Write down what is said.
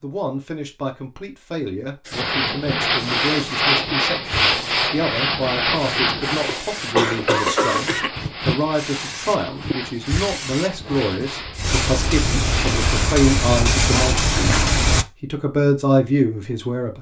The one finished by complete failure, which commenced in the grossest misconception. The other, by a path which could not possibly lead to the strike, arrived at a triumph which is not the less glorious because hidden from the profane eyes of the multitude. He took a bird's eye view of his whereabouts.